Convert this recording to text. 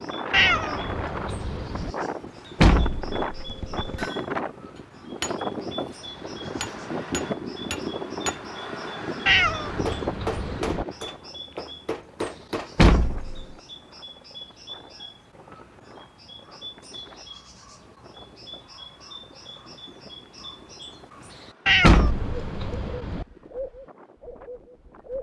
(no speech)